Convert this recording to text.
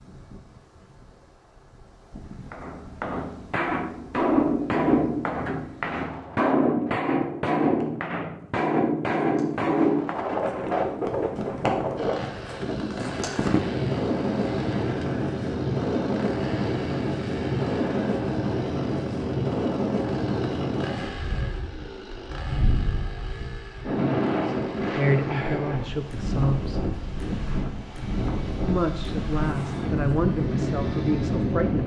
Shook with sobs. Much at last that I wondered myself for being so frightened